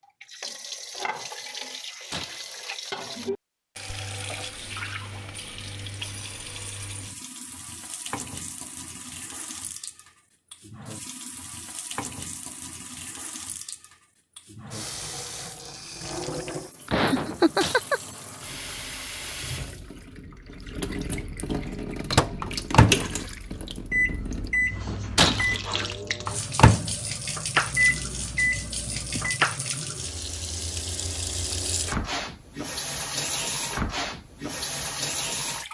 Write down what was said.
(no speech)